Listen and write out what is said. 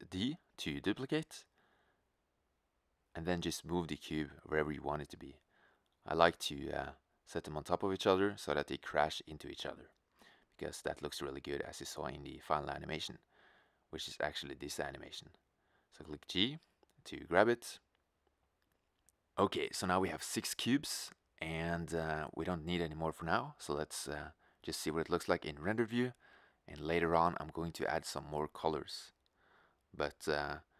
D to duplicate, and then just move the cube wherever you want it to be. I like to set them on top of each other so that they crash into each other, because that looks really good, as you saw in the final animation, which is actually this animation. So click G to grab it. Okay, so now we have 6 cubes, and we don't need any more for now. So let's just see what it looks like in render view, and later on I'm going to add some more colors. But